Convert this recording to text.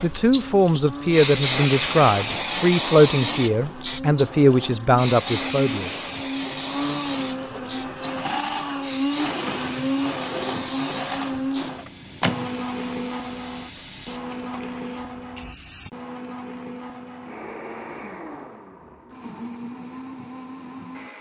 The two forms of fear that have been described, free-floating fear and the fear which is bound up with phobias.